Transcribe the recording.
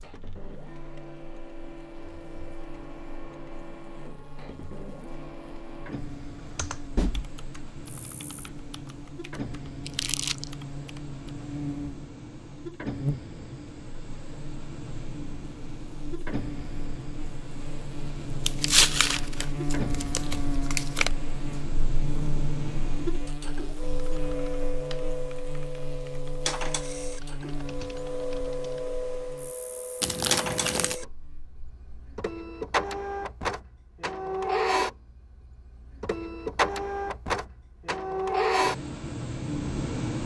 (no speech)